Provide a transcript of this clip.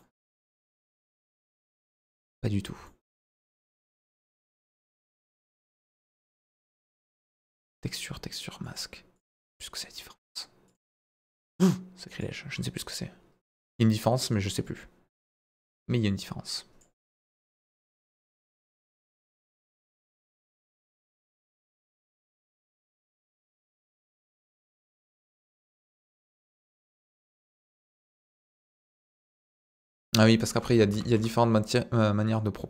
Pas du tout. Texture, masque. Je sais plus ce que c'est la différence. Sacrilège, je ne sais plus ce que c'est. Il y a une différence, mais je sais plus. Mais il y a une différence. Ah oui, parce qu'après, il y a différentes manières de